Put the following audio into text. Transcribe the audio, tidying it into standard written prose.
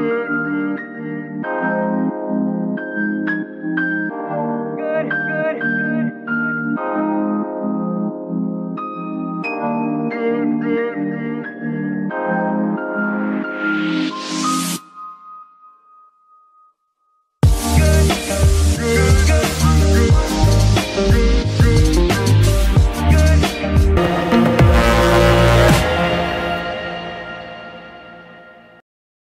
(no speech)